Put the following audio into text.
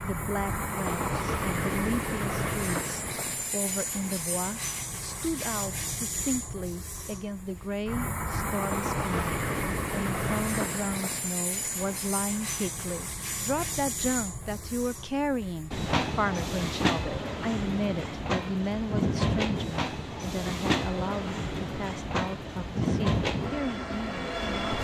the black flags of the leafless trees over in the Bois stood out distinctly against the grey, stormy sky, and upon the brown snow was lying thickly. "Drop that junk that you were carrying," Farmer Green shouted. I admitted that the man was a stranger and that I had allowed him to pass out of the city.